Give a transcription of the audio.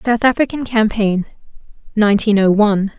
South African Campaign, 1901.